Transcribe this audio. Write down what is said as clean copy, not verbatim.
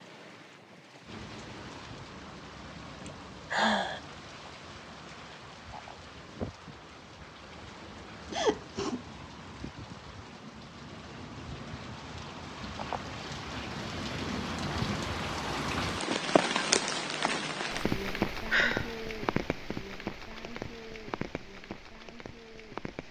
(no speech)